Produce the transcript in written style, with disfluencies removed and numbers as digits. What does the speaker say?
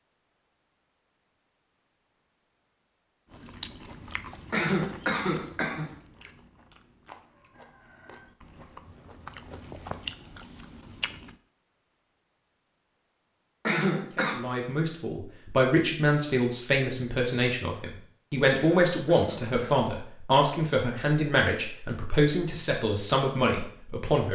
Live most of all by Richard Mansfield's famous impersonation of him. He went almost at once to her father, asking for her hand in marriage and proposing to settle a sum of money upon her